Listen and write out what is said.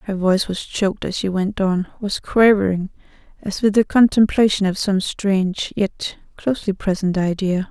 Her voice was choked as she went on, was quavering, as with the contemplation of some strange, yet closely present idea.